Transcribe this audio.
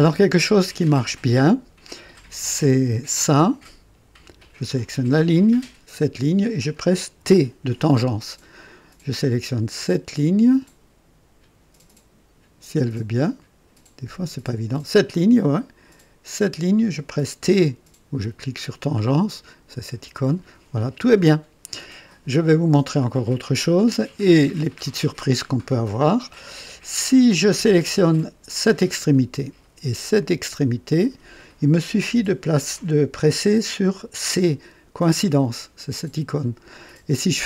Alors quelque chose qui marche bien, c'est ça. Je sélectionne la ligne, cette ligne, et je presse T de tangence. Je sélectionne cette ligne, si elle veut bien. Des fois, c'est pas évident. Cette ligne, ouais. Cette ligne, je presse T, ou je clique sur tangence, c'est cette icône. Voilà, tout est bien. Je vais vous montrer encore autre chose, et les petites surprises qu'on peut avoir. Si je sélectionne cette extrémité et cette extrémité, il me suffit de presser sur C, coïncidence, c'est cette icône. Et si je